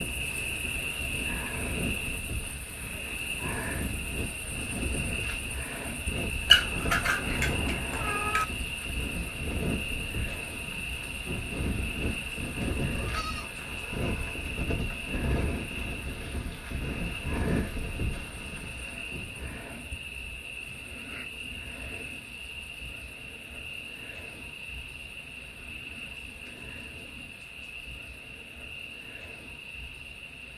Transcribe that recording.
(no speech)